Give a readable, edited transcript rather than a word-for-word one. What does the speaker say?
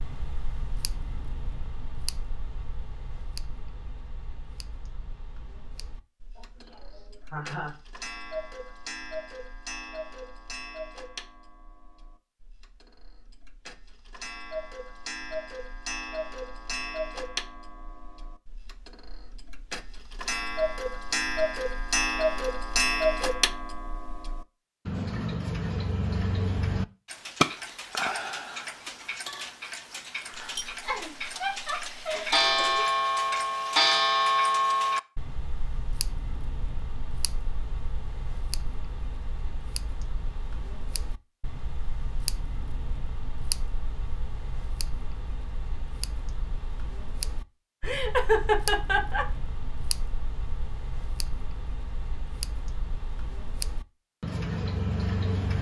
Haha.